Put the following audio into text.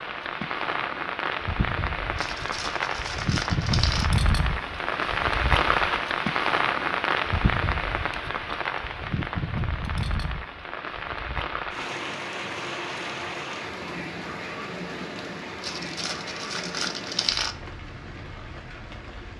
(no speech)